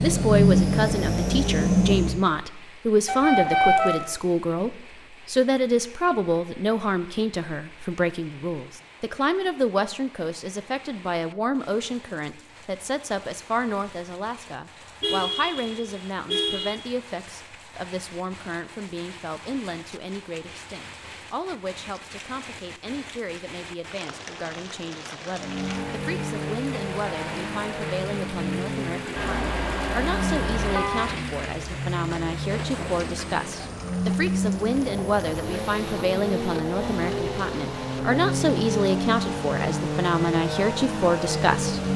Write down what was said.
This boy was a cousin of the teacher, James Mott, who was fond of the quick-witted schoolgirl, so that it is probable that no harm came to her from breaking the rules. The climate of the western coast is affected by a warm ocean current that sets up as far north as Alaska, while high ranges of mountains prevent the effects of this warm current from being felt inland to any great extent, all of which helps to complicate any theory that may be advanced regarding changes of weather. The freaks of wind and weather we find prevailing upon the North American climate are not so easily accounted for as the phenomena heretofore discussed. The freaks of wind and weather that we find prevailing upon the North American continent are not so easily accounted for as the phenomena heretofore discussed.